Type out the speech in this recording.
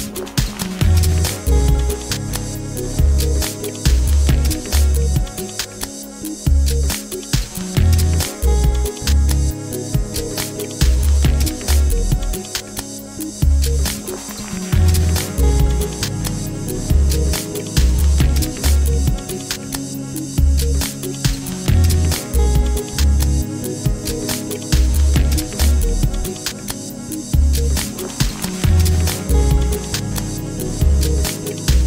(no speech)